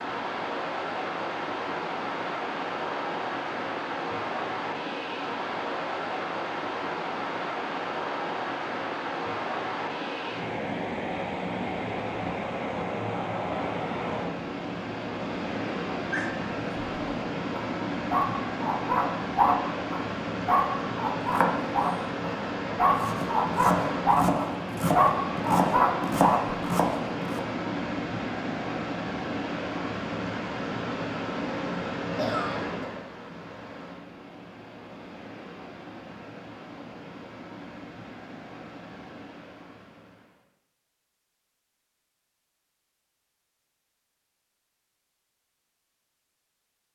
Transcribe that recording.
(no speech)